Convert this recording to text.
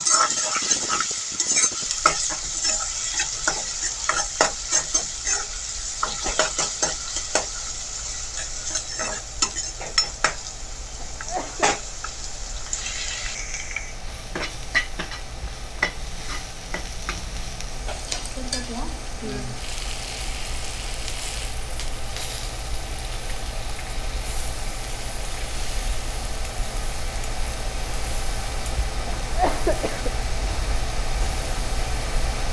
(no speech)